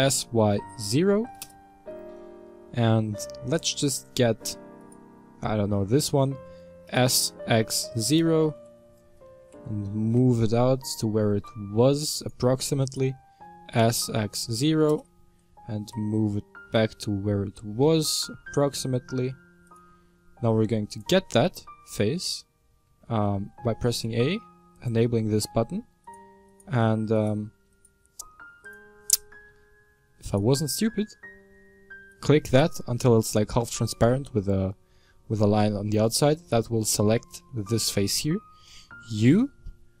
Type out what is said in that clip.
SY0. And let's just get, I don't know, this one, SX0, and move it out to where it was approximately, SX0, and move it back to where it was approximately. Now we're going to get that face by pressing A, enabling this button, and if I wasn't stupid, click that until it's like half transparent with a line on the outside. That will select this face here. You